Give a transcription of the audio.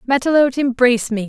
Matelote embraced me,